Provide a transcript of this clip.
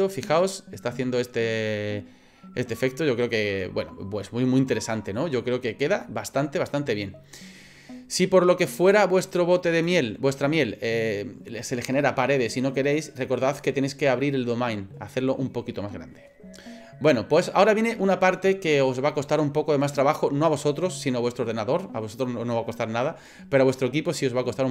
Fijaos, está haciendo este efecto. Yo creo que, bueno, pues muy interesante, ¿no? Yo creo que queda bastante bien. Si por lo que fuera vuestro bote de miel, vuestra miel, se le genera paredes y no queréis, recordad que tenéis que abrir el domain, hacerlo un poquito más grande. Bueno, pues ahora viene una parte que os va a costar un poco de más trabajo, no a vosotros, sino a vuestro ordenador. A vosotros no va a costar nada, pero a vuestro equipo sí os va a costar un